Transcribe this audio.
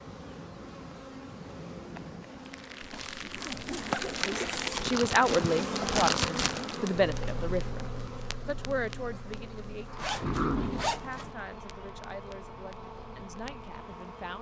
She was outwardly a Protestant, for the benefit of the riffraff. Such were, towards the beginning of the 18th century, the pastimes of the rich idlers of London, and his nightcap had been found